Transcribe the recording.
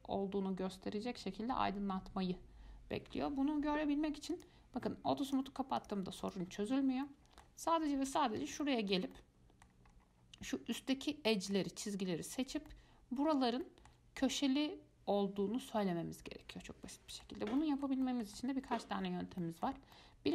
olduğunu gösterecek şekilde aydınlatmayı bekliyor. Bunu görebilmek için bakın Autosmooth'u kapattığımda sorun çözülmüyor. Sadece ve sadece şuraya gelip şu üstteki edge'leri, çizgileri seçip buraların köşeli olduğunu söylememiz gerekiyor çok basit bir şekilde. Bunu yapabilmemiz için de birkaç tane yöntemimiz var.